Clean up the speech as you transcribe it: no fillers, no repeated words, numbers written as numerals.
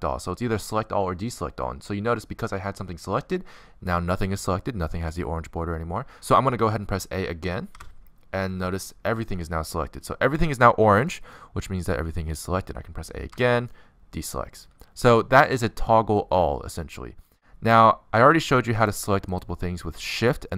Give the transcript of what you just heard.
all. So it's either select all or deselect all. And so you notice because I had something selected, now nothing is selected, nothing has the orange border anymore. So I'm going to go ahead and press A again, and notice everything is now selected. So everything is now orange, which means that everything is selected. I can press A again, deselects. So that is a toggle all essentially. Now I already showed you how to select multiple things with Shift and